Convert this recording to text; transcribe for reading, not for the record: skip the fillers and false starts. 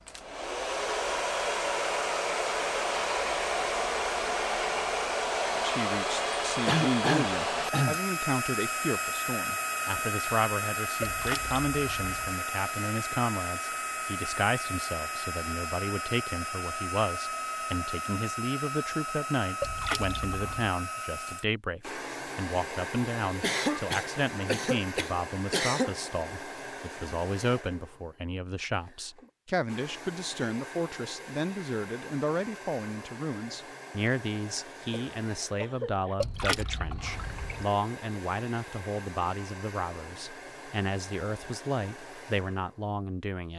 She reached Seafood Villager, having encountered a fearful storm. After this robber had received great commendations from the captain and his comrades, he disguised himself so that nobody would take him for what he was, and taking his leave of the troop that night, went into the town just at daybreak, and walked up and down till accidentally he came to Baba Mustafa's stall, which was always open before any of the shops. Cavendish could discern the fortress then deserted and already falling into ruins. Near these, he and the slave Abdallah dug a trench, long and wide enough to hold the bodies of the robbers, and as the earth was light, they were not long in doing it.